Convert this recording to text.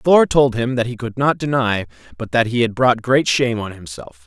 Thor told him that he could not deny, but that he had brought great shame on himself.